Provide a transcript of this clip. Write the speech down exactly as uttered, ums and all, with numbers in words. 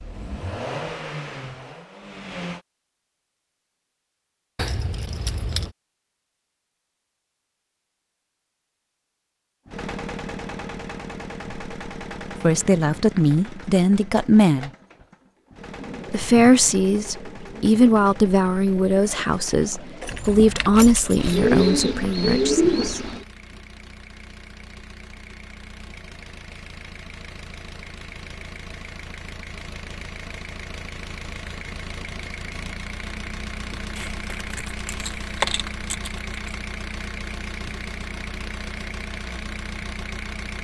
First they laughed at me, then they got mad. The Pharisees, even while devouring widows' houses, believed honestly in their own supreme righteousness.